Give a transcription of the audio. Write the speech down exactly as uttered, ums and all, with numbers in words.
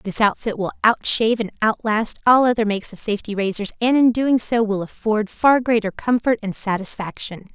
This outfit will outshave and outlast all other makes of safety razors, and in doing so will afford far greater comfort and satisfaction.